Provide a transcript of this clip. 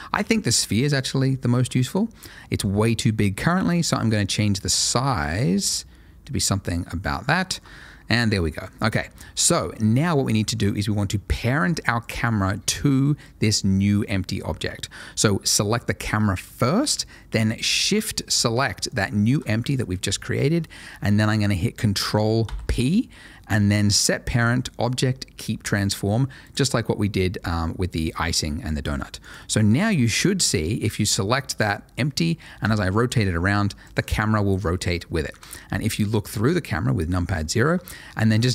I think the sphere is actually the most useful. It's way too big currently, so I'm going to change the size to be something about that. And there we go. Okay, so now what we need to do is we want to parent our camera to this new empty object. So select the camera first, then shift select that new empty that we've just created, and then I'm going to hit Control P and then set parent object keep transform, just like what we did with the icing and the donut. So now you should see, if you select that empty, and as I rotate it around, the camera will rotate with it. And if you look through the camera with numpad 0, and then just